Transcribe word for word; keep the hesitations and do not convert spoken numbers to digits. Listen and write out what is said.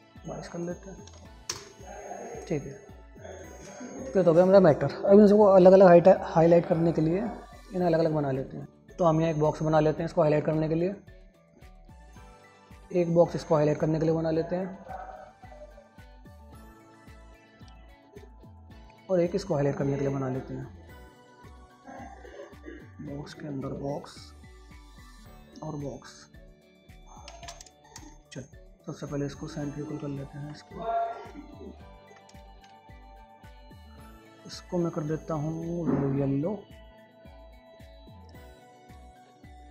बाईस कर लेते हैं, ठीक है। तो हो गया हमारा मैटर। अब इन सबको अलग अलग हाइट हाईलाइट करने के लिए इन्हें अलग अलग बना लेते हैं। तो हम यहाँ एक बॉक्स बना लेते हैं इसको हाईलाइट करने के लिए, एक बॉक्स इसको हाईलाइट करने के लिए बना लेते हैं, और एक इसको हाईलाइट करने के लिए बना लेते हैं। बॉक्स के अंदर बॉक्स और बॉक्स। चल सबसे पहले इसको सेंट्रिफ्यूगल कर लेते हैं। इसको इसको मैं कर देता हूँ येलो,